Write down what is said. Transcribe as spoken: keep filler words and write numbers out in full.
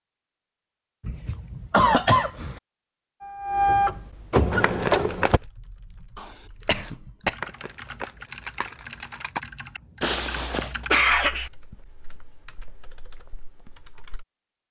(no speech)